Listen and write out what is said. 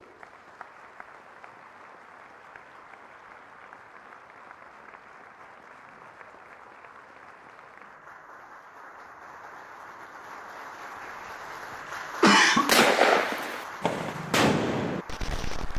(no speech)